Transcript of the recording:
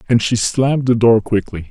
and she slammed the door quickly.